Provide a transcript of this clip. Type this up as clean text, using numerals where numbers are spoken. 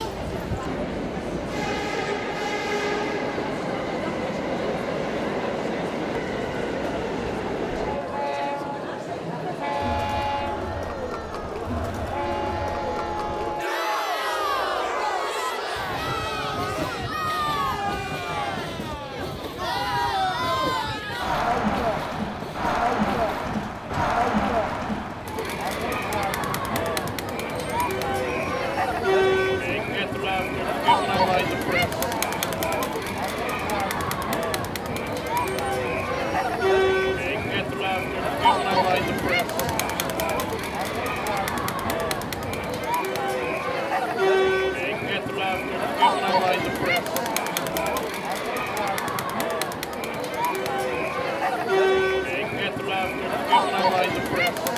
the press.